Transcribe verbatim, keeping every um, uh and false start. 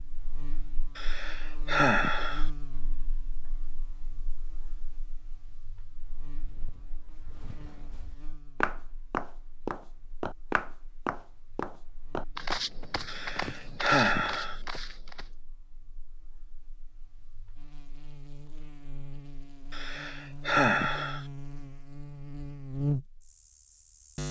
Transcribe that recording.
(no speech)